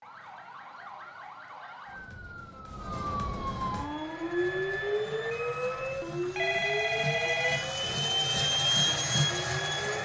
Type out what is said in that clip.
(no speech)